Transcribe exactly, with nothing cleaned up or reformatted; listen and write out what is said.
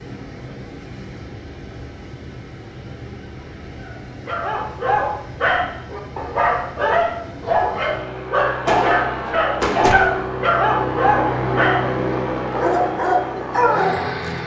(no speech)